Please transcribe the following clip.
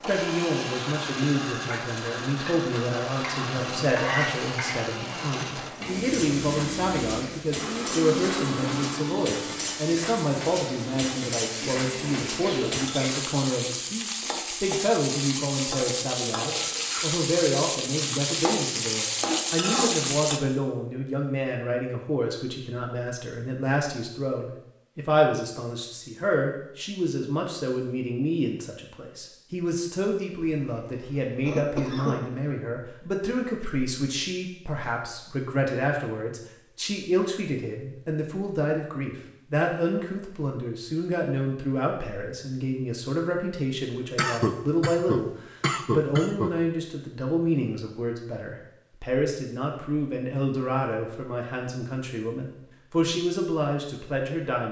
study yours as much as you enjoyed Taekwondo, and you told me that I answered what you said actually instead of in Italy, we call them savions because they were first invented in Savoy. And it's not my fault if you imagine that I swallowed two in a cordial to defend the corner of his teeth. Big fellows, as we call in Paris, savions, although very often named like a day in Savoy. I knew that the Bois de Boulogne knew a young man riding a horse which he cannot master, and at last he is thrown. If I was astonished to see her, she was as much so in meeting me in such a place. He was so deeply in love that he had made up his mind to marry her, but through a caprice which she, perhaps, regretted afterwards, she ill-treated him, and the fool died of grief. That uncouth blunder soon got known throughout Paris, and gave me a sort of reputation which I lost little by little, but only when I understood the double meanings of words better. Paris did not prove an El Dorado for my handsome countrywoman, for she was obliged to pledge her diamonds